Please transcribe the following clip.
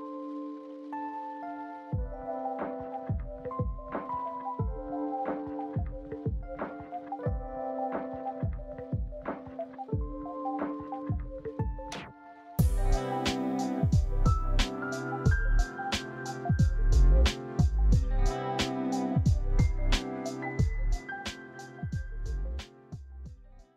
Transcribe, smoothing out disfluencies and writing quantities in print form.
(no speech)